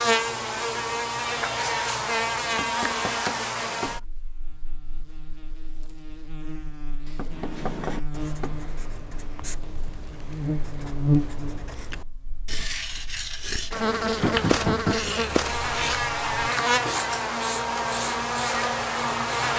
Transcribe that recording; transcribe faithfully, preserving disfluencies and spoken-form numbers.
(no speech)